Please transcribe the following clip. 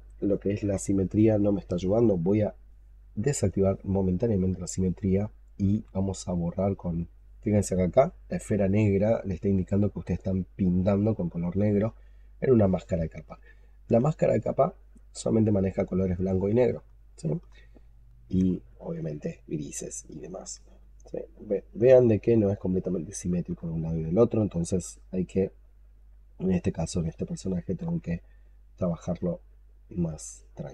lo que es la simetría no me está ayudando. Voy a desactivar momentáneamente la simetría y vamos a borrar con... Fíjense que acá la esfera negra le está indicando que ustedes están pintando con color negro en una máscara de capa. La máscara de capa solamente maneja colores blanco y negro, ¿sí? Y obviamente grises y demás, ¿sí? Vean de que no es completamente simétrico de un lado y del otro, entonces hay que, en este caso, en este personaje, tengo que trabajarlo más tranquilo.